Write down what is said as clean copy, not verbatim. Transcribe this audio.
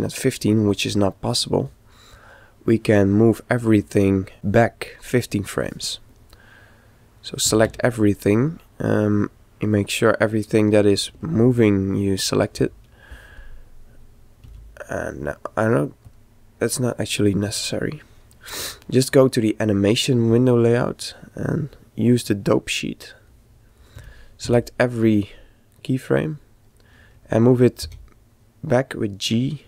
at 15, which is not possible, we can move everything back 15 frames. So select everything, you make sure everything that is moving you select it. And that's not actually necessary. Just go to the animation window layout and use the dope sheet. Select every keyframe and move it back with G